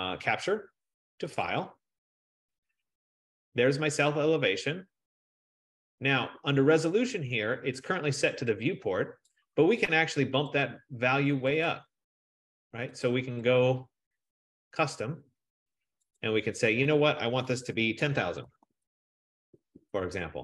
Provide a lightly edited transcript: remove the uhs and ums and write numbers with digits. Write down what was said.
capture to file. There's my self-elevation. Now, under resolution here, it's currently set to the viewport, but we can actually bump that value way up, right? So we can go custom, and we can say, you know what, I want this to be 10,000, for example.